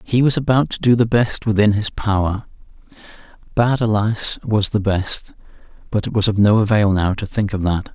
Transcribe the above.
He was about to do the best within his power. Bad, alas, was the best, but it was of no avail now to think of that.